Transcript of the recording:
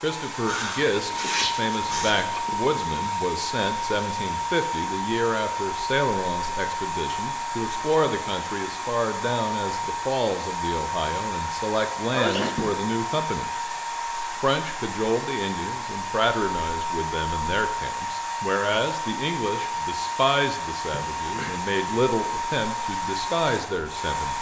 Christopher Gist, famous backwoodsman, was sent 1750, the year after Céloron's expedition, to explore the country as far down as the falls of the Ohio and select lands for the new company. French cajoled the Indians and fraternized with them in their camps, whereas the English despised the savages and made little attempt to disguise their sentiments.